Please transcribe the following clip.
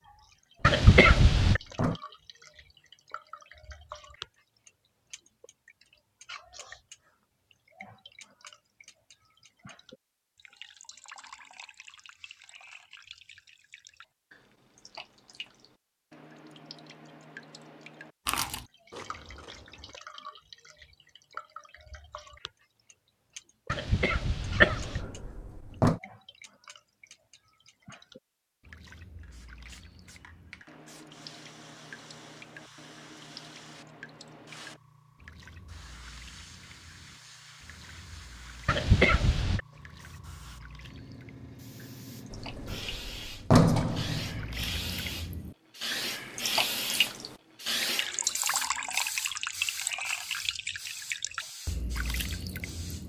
(no speech)